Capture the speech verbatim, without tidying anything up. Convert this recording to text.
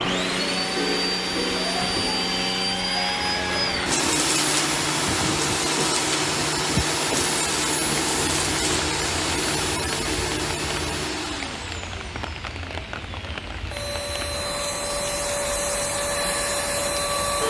(no speech)